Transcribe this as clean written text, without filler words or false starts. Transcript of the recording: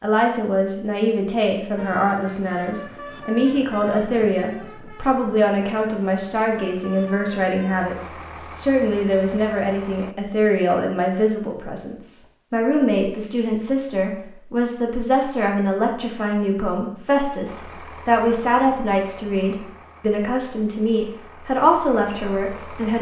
Eliza was naivete from her artless manners, and me he called Etheria, probably on account of my star-gazing and verse-writing habits. Certainly there was never anything ethereal in my visible presence. My roommate, the student's sister, was the possessor of an electrifying new poem, Festus, that we sat up nights to read. Been accustomed to meet, had also left her work, and had